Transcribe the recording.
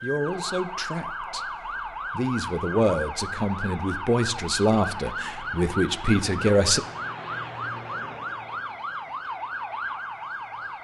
You're also trapped. These were the words, accompanied with boisterous laughter, with which Peter Gerasimovich